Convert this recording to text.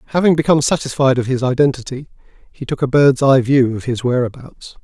Having become satisfied of his identity, he took a bird's-eye view of his whereabouts.